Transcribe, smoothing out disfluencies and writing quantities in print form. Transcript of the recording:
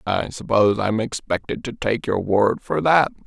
I suppose I'm expected to take your word for that.